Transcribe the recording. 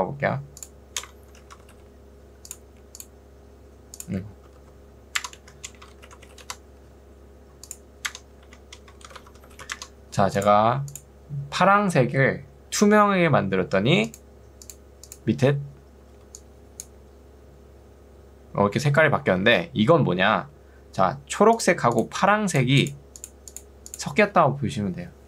가볼게요. 자, 제가 파란색을 투명하게 만들었더니 밑에 이렇게 색깔이 바뀌었는데, 이건 뭐냐? 자, 초록색하고 파란색이 섞였다고 보시면 돼요.